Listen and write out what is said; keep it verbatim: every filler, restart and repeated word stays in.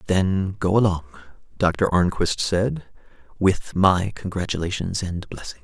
Then go along, Doctor Arnquist said, with my congratulations and blessing.